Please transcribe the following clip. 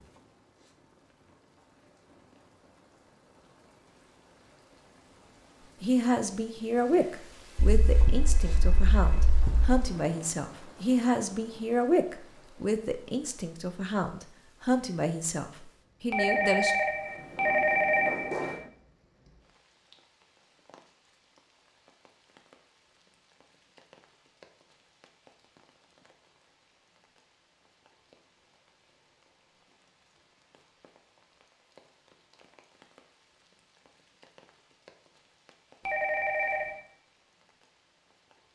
He has been here a week, with the instinct of a hound, hunting by himself. He has been here a week, with the instinct of a hound, hunting by himself. He knew that